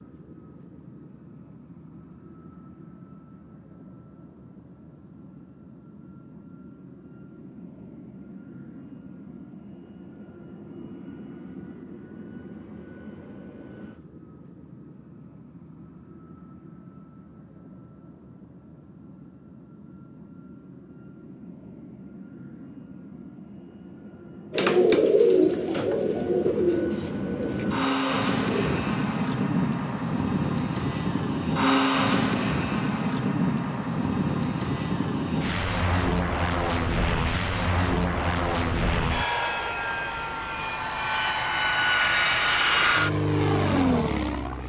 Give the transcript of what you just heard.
(no speech)